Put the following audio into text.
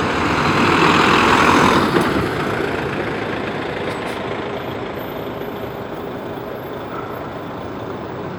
(no speech)